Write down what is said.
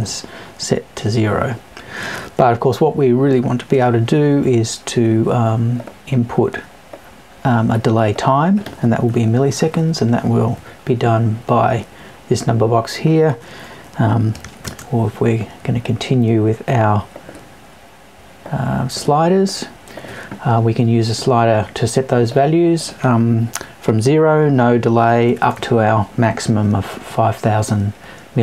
set to 0. But of course what we really want to be able to do is to input a delay time, and that will be in milliseconds, and that will be done by this number box here. Or if we're going to continue with our sliders, we can use a slider to set those values from 0, no delay, up to our maximum of 5,000